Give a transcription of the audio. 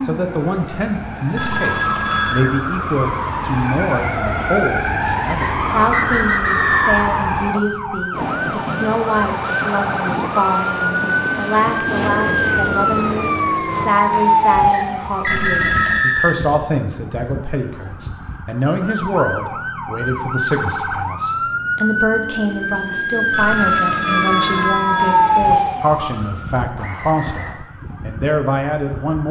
so that the 1/10 in this case may be equal to more than the whole is to another. Thou queen mayst fair and beauteous be, but Snow White is lovelier far than thee. Alas, alas, poor mother moon, sadly, sadly her heart we knew. He cursed all things that daggled petticoats, and knowing his world, waited for the sickness to pass. And the bird came and brought a still finer dress than the one she wore the day before. Auction of fact and falsehood, and thereby added one more